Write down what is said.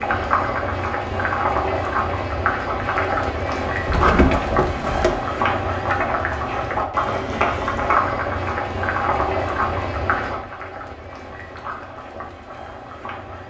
(no speech)